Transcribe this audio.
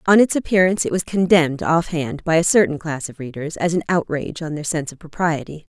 On its appearance, it was condemned offhand by a certain class of readers as an outrage on their sense of propriety.